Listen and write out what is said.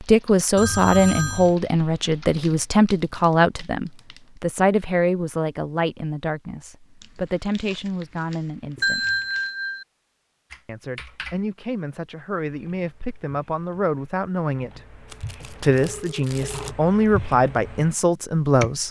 Dick was so sodden and cold and wretched that he was tempted to call out to them. The sight of Harry was like a light in the darkness, but the temptation was gone in an instant. Answered, and you came in such a hurry that you may have picked them up on the road without knowing it. To this the genius only replied by insults and blows.